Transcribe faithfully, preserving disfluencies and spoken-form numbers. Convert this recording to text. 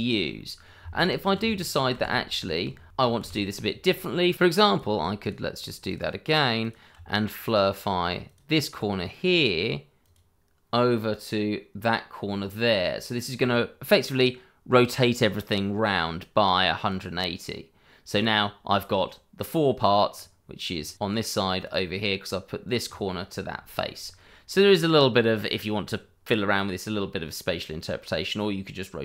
use. And if I do decide that actually I want to do this a bit differently, for example, I could, let's just do that again, and flurify this corner here over to that corner there. So this is going to effectively rotate everything round by one hundred eighty. So now I've got the four parts, which is on this side over here, because I've put this corner to that face. So there is a little bit of, if you want to fiddle around with this, a little bit of spatial interpretation, or you could just rotate